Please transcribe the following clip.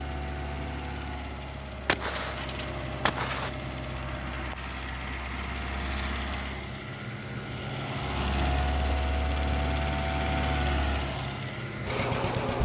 (no speech)